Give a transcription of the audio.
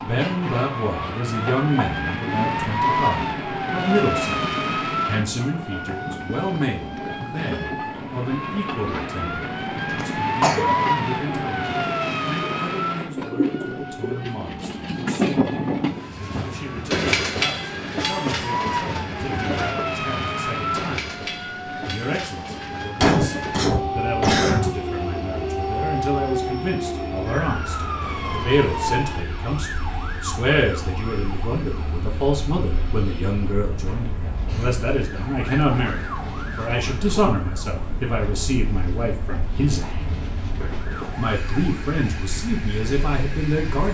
Ben Lavoie was a young man of about 25, of middle size, handsome in features, well made, then of an equable temper, speaking well and with intelligence, and uttering his words with a tone of modesty which seemed to indicate as if she were taking him modestly, I shall not take the trouble of taking her out of his hands a second time. Your Excellency will then see that I was about to defer my marriage with her until I was convinced of her honesty. The bailiff sent me to counsel you. Swears that you had enlivened her with a false mother when the young girl joined him. Unless that is done, I cannot marry her, for I should dishonor myself if I received my wife from his hand. My 3 friends received me as if I had been their guardian.